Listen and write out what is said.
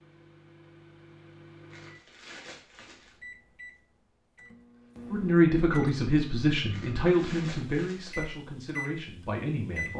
Ordinary difficulties of his position entitled him to very special consideration by any man of